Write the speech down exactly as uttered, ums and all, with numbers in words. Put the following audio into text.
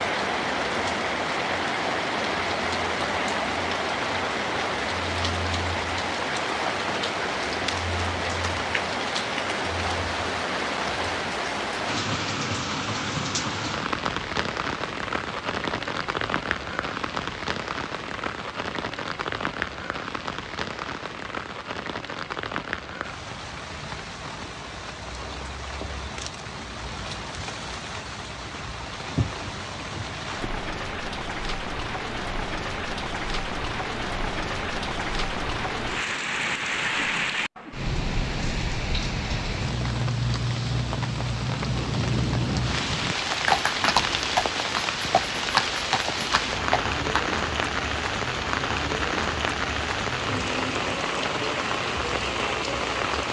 (no speech)